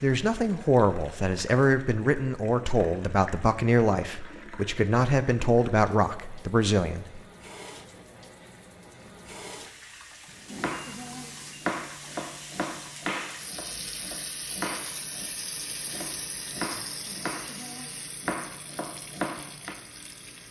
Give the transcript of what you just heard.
There's nothing horrible that has ever been written or told about the Buccaneer life which could not have been told about Rock, the Brazilian.